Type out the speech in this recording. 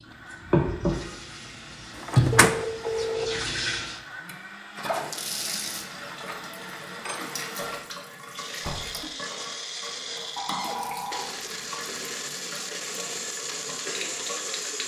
(no speech)